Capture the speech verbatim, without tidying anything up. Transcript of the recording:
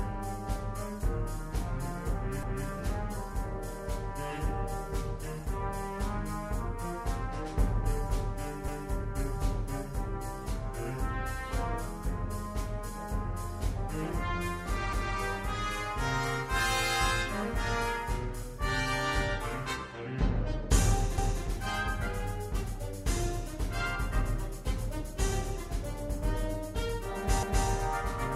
(no speech)